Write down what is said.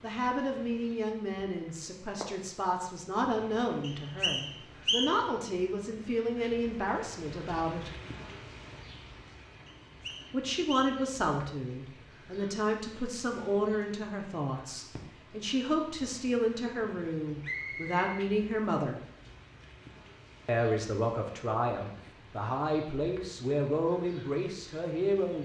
The habit of meeting young men in sequestered spots was not unknown to her. The novelty was in feeling any embarrassment about it. What she wanted was solitude, and the time to put some order into her thoughts, and she hoped to steal into her room without meeting her mother. There is the Rock of Triumph, the high place where Rome embraced her heroes.